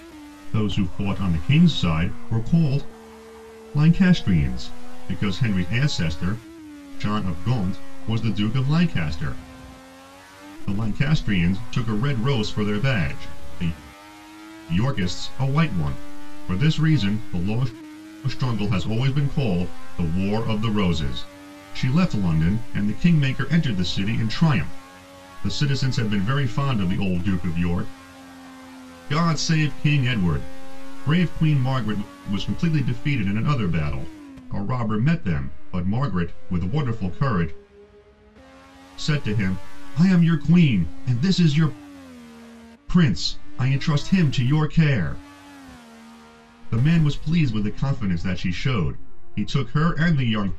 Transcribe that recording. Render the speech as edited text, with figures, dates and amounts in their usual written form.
Those who fought on the king's side were called Lancastrians, because Henry's ancestor, John of Gaunt, was the Duke of Lancaster. The Lancastrians took a red rose for their badge, the Yorkists a white one. For this reason, the Lower Struggle has always been called the War of the Roses. She left London, and the Kingmaker entered the city in triumph. The citizens had been very fond of the old Duke of York. God save King Edward! Brave Queen Margaret was completely defeated in another battle. A robber met them, but Margaret, with wonderful courage, said to him, "I am your queen, and this is your prince. I entrust him to your care." The man was pleased with the confidence that she showed. He took her and the young